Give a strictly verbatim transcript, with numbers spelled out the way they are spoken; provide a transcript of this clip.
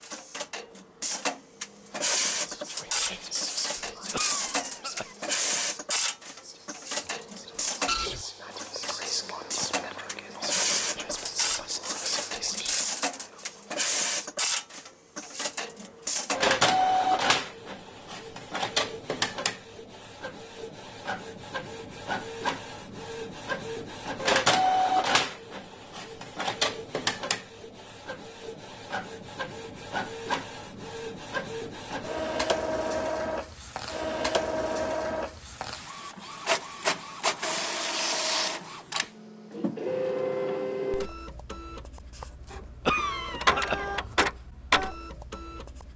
(no speech)